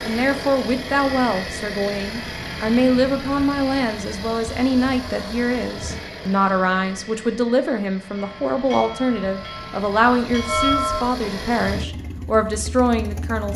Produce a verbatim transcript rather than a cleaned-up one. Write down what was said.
And therefore wit thou well, Sir Gawain, I may live upon my lands as well as any knight that here is. Not arise, which would deliver him from the horrible alternative of allowing Earthsuth's father to perish, or of destroying the Colonel's